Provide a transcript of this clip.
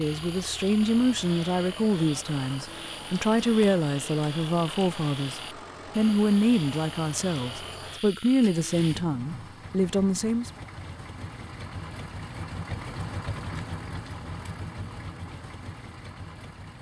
with a strange emotion that I recall these times, and try to realize the life of our forefathers, men who were named like ourselves, spoke nearly the same tongue, lived on the same